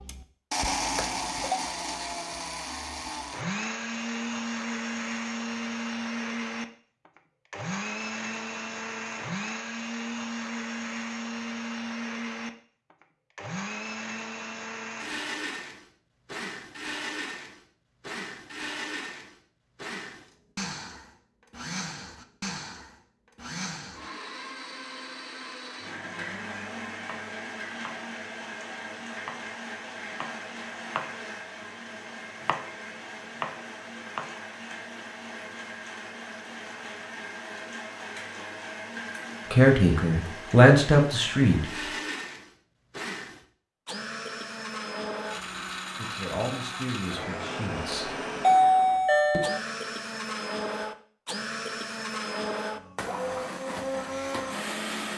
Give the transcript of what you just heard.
Caretaker glanced up the street. Which were all mysterious with sheets.